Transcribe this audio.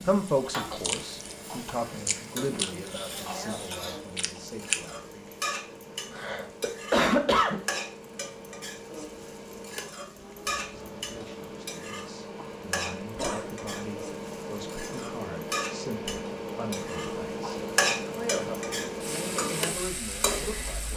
Some folks, of course, keep talking glibly about the civil life and the sexuality. Simple, uncomplex.